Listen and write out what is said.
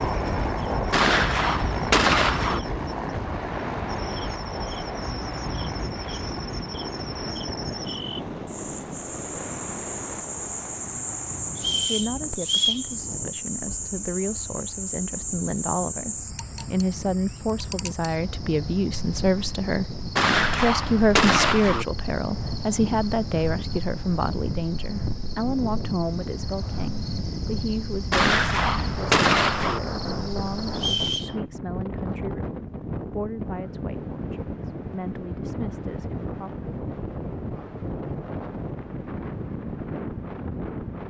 He had not as yet defined his suspicion as to the real source of his interest in Linda Oliver, in his sudden forceful desire to be of use and service to her, to rescue her from spiritual peril, as he had that day rescued her from bodily danger. Ellen walked home with Isabel King, but he who was very sad was sitting with her on a long, sweet-smelling country road, bordered by its white orchards, mentally dismissed as improbable.